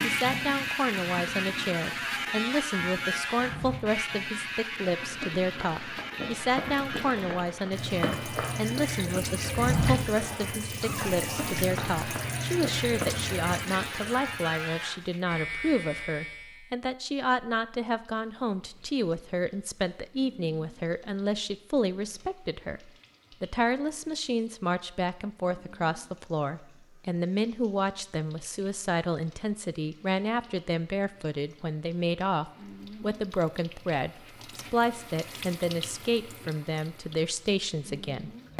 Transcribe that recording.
He sat down cornerwise on a chair, and listened with the scornful thrust of his thick lips to their talk. He sat down cornerwise on a chair, and listened with the scornful thrust of his thick lips to their talk. She was sure that she ought not to like Lyra if she did not approve of her, and that she ought not to have gone home to tea with her and spent the evening with her unless she fully respected her. The tireless machines marched back and forth across the floor, and the men who watched them with suicidal intensity ran after them barefooted when they made off with a broken thread, spliced it, and then escaped from them to their stations again.